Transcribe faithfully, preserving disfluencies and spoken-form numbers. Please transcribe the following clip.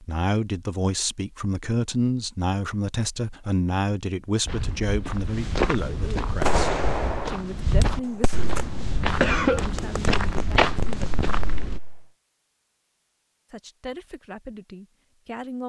Now did the voice speak from the curtains, now from the tester, and now did it whisper to Job from the very pillow that they pressed. With deafening whistles, such terrific rapidity, carrying off